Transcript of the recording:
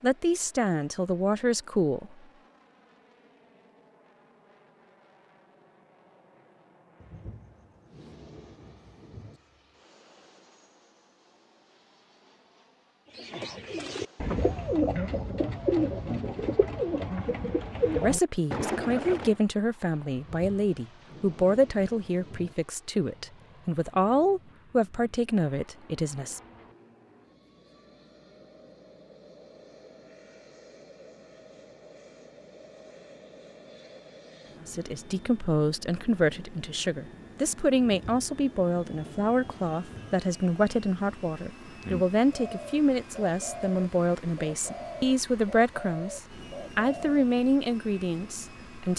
Let these stand till the water is cool. The recipe was kindly given to her family by a lady who bore the title here prefixed to it, and with all who have partaken of it, it is an acid is decomposed and converted into sugar. This pudding may also be boiled in a flour cloth that has been wetted in hot water. It will then take a few minutes less than when boiled in a basin. Ease with the breadcrumbs, add the remaining ingredients, and